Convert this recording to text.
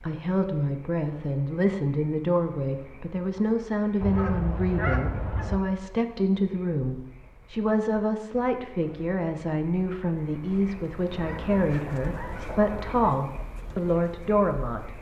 I held my breath and listened in the doorway, but there was no sound of anyone breathing, so I stepped into the room. She was of a slight figure, as I knew from the ease with which I carried her, but tall, Lord Dorimont.